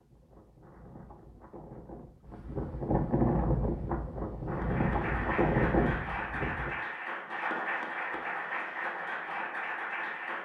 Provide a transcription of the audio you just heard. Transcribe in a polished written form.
(no speech)